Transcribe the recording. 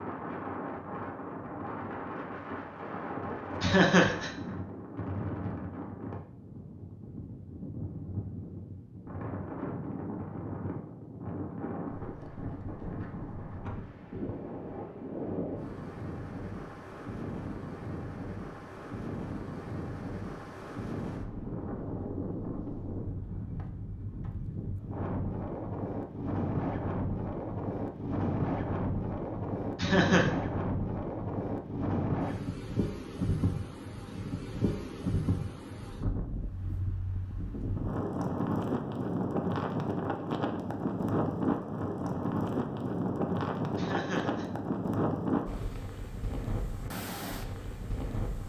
(no speech)